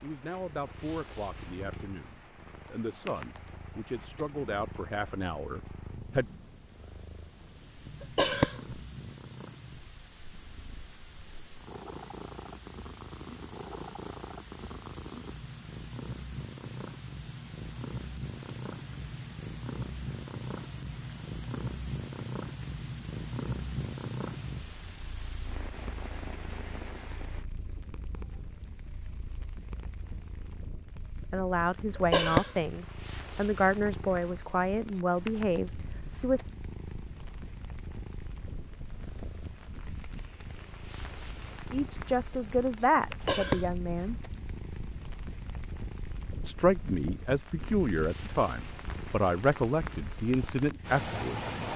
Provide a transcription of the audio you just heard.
It was now about 4 o'clock in the afternoon, and the sun, which had struggled out for half an hour, had and allowed his way in all things, and the gardener's boy was quiet and well behaved. He was each just as good as that, said the young man. Struck me as peculiar at the time, but I recollected the incident afterwards.